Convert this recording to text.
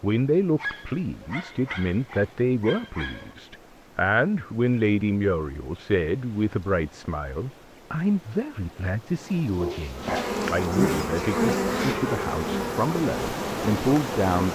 When they looked pleased, it meant that they were pleased. And when Lady Muriel said, with a bright smile, "I'm very glad to see you again," I knew that it was into the house from below and pulled down